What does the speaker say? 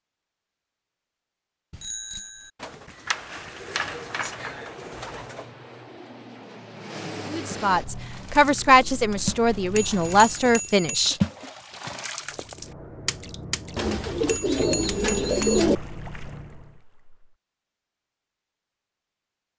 Food spots, cover scratches, and restore the original luster finish.